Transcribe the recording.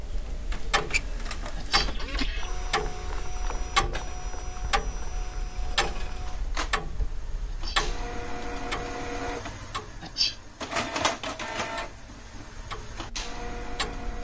(no speech)